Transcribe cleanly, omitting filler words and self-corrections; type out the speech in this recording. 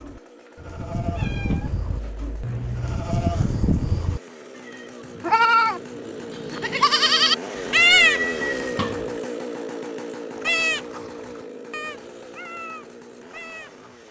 (no speech)